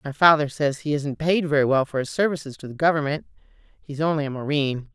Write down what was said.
My father says he isn't paid very well for his services to the government. He's only a Marine.